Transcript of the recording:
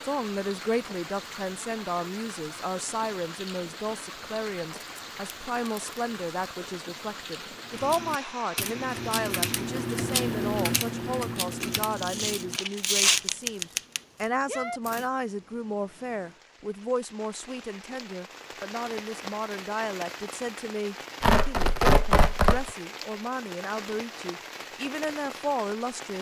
song that as greatly doth transcend our muses, our sirens in those dulcet clarions, as primal splendor that which is reflected. With all my heart, and in that dialect which is the same in all, such holocaust to God I made as the new grace beseemed. And as unto mine eyes it grew more fair, with voice more sweet and tender, but not in this modern dialect, it said to me, Resi, Ormani, and Alberici, even in their fall illustrious